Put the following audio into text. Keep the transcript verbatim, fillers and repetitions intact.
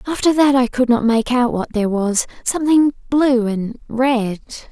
After that I could not make out what there was, something blue and red.